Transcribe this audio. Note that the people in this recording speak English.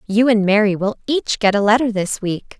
You and Mary will each get a letter this week.